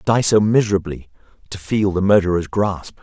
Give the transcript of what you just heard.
die so miserably to feel the murderer's grasp.